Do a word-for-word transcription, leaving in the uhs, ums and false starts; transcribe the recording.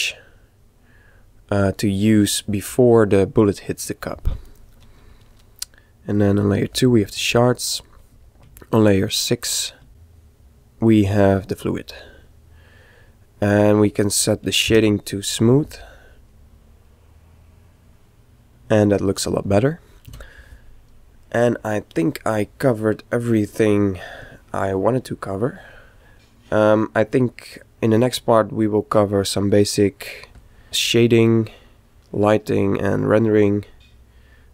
uh, to use before the bullet hits the cup. And then on layer two we have the shards. On layer six we have the fluid. And we can set the shading to smooth. And that looks a lot better. And I think I covered everything I wanted to cover. Um, I think in the next part we will cover some basic shading, lighting and rendering.